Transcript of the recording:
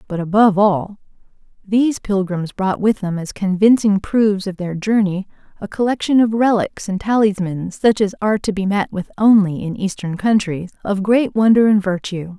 But above all, these pilgrims brought with them as convincing proofs of their journey a collection of relics and talismans such as are to be met with only in Eastern countries, of great wonder and virtue.